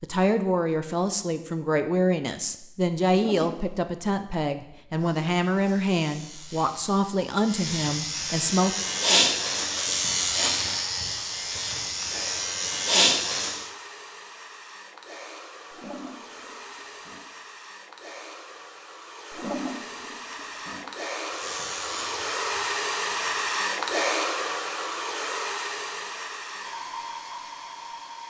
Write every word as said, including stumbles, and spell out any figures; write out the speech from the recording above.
The tired warrior fell asleep from great weariness. Then Jael picked up a tent peg, and with a hammer in her hand, walked softly unto him, and smote